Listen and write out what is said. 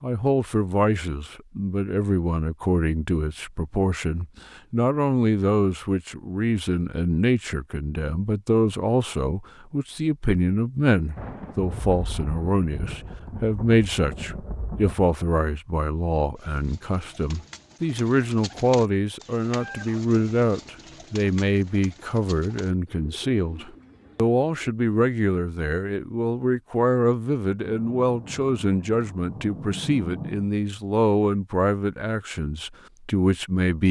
I hold for vices, but every one according to its proportion, not only those which reason and nature condemn, but those also which the opinion of men, though false and erroneous, have made such, if authorized by law and custom. These original qualities are not to be rooted out. They may be covered and concealed. Though all should be regular there, it will require a vivid and well-chosen judgment to perceive it in these low and private actions, to which may be